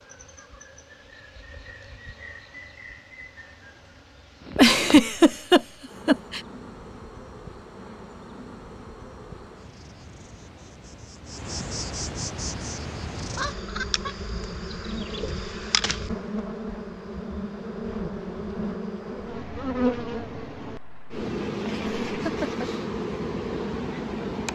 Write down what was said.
(no speech)